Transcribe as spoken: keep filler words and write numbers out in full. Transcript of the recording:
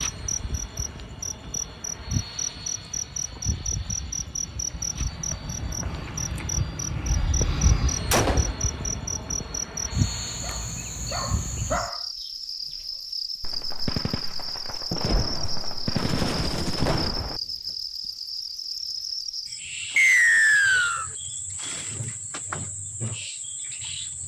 (no speech)